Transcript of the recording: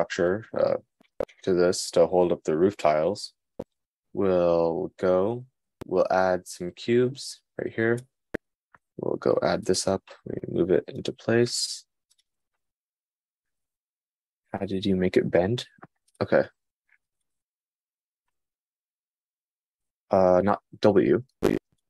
structure to this to hold up the roof tiles. We'll add some cubes right here. We'll go add this up. We move it into place. How did you make it bend? Okay. Not W.